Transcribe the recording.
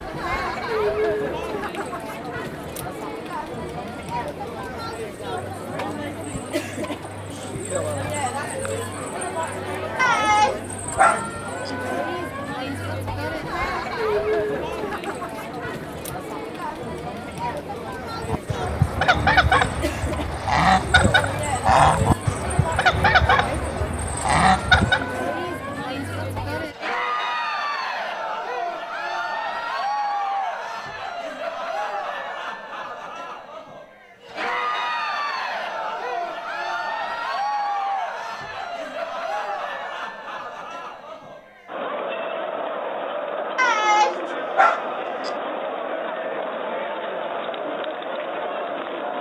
(no speech)